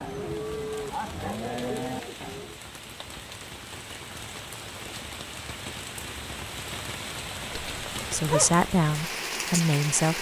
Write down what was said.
So he sat down and made himself